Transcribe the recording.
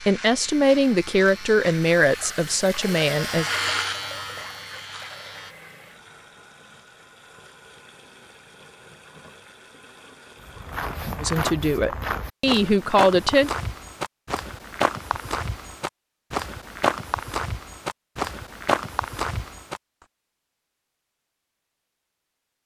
In estimating the character and merits of such a man as to do it, he who called attention